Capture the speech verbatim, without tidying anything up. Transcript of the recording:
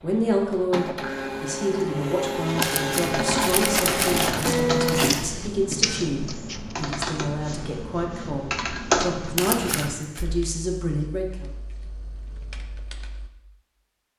When the alkaloid is heated in a watch bar with a drop of strong sulfuric acid, it begins to fume and is then allowed to get quite cold. A drop of nitric acid produces a brilliant red colour.